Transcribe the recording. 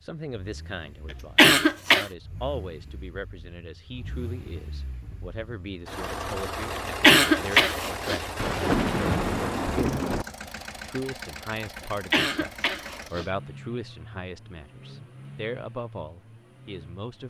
Something of this kind, I would advise. God is always to be represented as he truly is, whatever be the sort of poetry there is to truest and highest part of himself, or about the truest and highest matters. There, above all, he is most